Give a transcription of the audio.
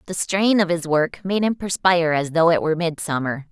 The strain of his work made him perspire as though it were midsummer.